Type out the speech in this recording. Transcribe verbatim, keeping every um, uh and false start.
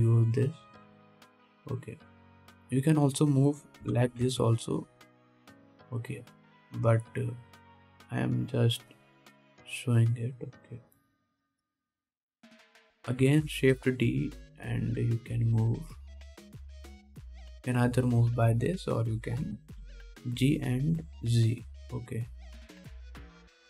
move this. Okay, you can also move like this also. Okay, but uh, I am just showing it. Okay, again shift D and you can move. You can either move by this or you can G and Z. Okay,